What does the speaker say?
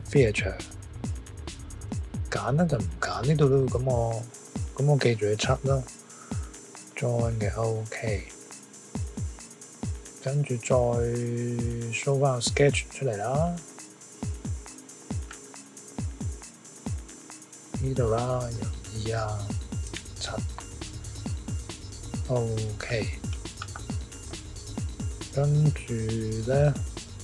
飛夜場揀啦就唔揀呢度咯，咁我記住去7啦 ，join 嘅 OK， 跟住再 show 翻個 sketch 出嚟啦，呢度啦，由2啊7 OK， 跟住咧。